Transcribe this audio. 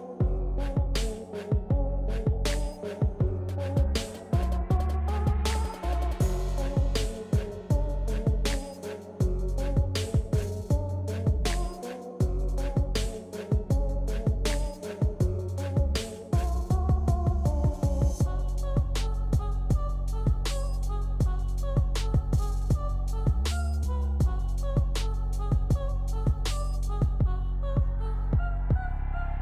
(no speech)